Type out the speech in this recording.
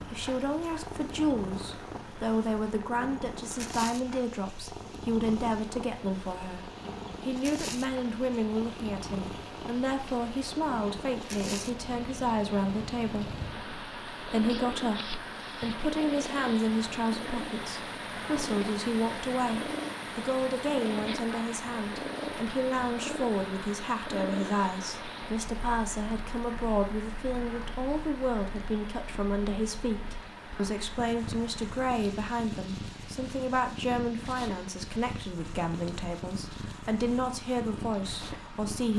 If she would only ask for jewels, though they were the Grand Duchess's diamond eardrops, he would endeavour to get them for her. He knew that men and women were looking at him, and therefore he smiled faintly as he turned his eyes round the table. Then he got up, and putting his hands in his trouser pockets, whistled as he walked away. The gold again went under his hand, and he lounged forward with his hat over his eyes. Mr. Palliser had come abroad with the feeling that all the world had been cut from under his feet. It was explained to Mr. Gray behind them, something about German finances connected with gambling tables, and did not hear the voice or see